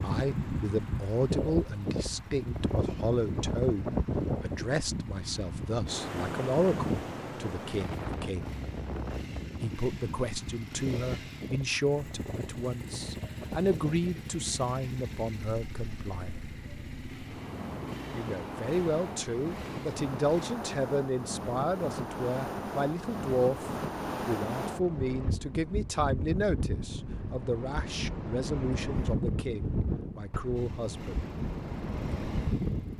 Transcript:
I, with an audible and distinct but hollow tone, addressed myself thus, like an oracle, to the king of kings. He put the question to her, in short, at once, and agreed to sign upon her compliance. You know very well, too, that indulgent heaven inspired, as it were, my little dwarf with artful means to give me timely notice of the rash resolutions of the king, my cruel husband.